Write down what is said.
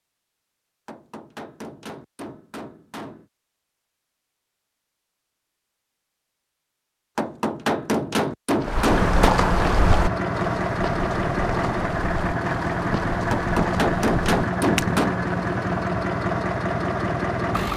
(no speech)